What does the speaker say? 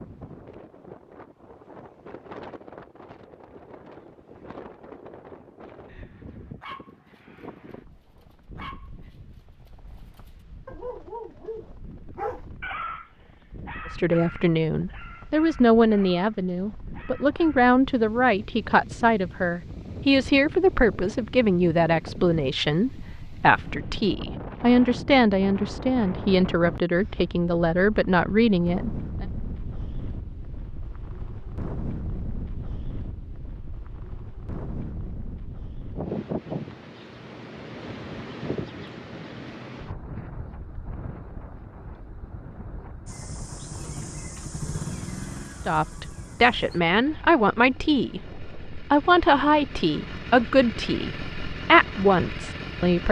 Yesterday afternoon. There was no one in the avenue, but looking round to the right he caught sight of her. "He is here for the purpose of giving you that explanation after tea." I understand, he interrupted her, taking the letter but not reading it. Stopped. "Dash it, man, I want my tea. I want a high tea, a good tea, at once."